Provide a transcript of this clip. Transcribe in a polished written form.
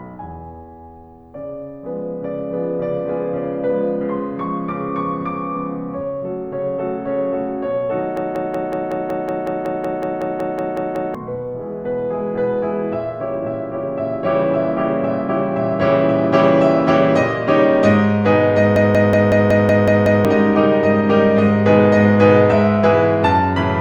(no speech)